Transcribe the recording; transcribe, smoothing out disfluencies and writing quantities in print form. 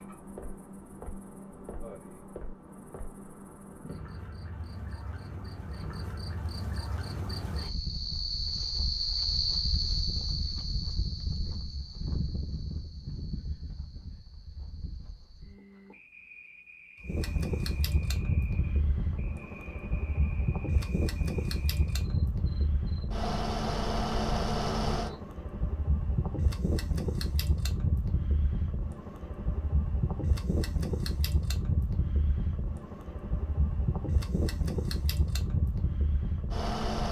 (no speech)